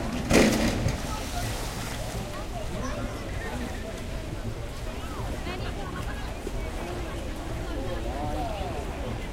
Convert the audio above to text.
(no speech)